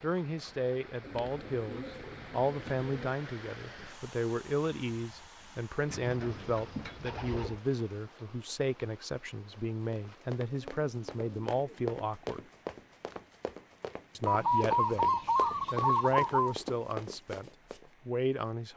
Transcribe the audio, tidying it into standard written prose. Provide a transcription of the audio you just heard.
During his stay at Bald Hills, all the family dined together, but they were ill at ease, and Prince Andrew felt that he was a visitor for whose sake an exception was being made, and that his presence made them all feel awkward. He was not yet of age, and his rancor was still unspent, weighed on his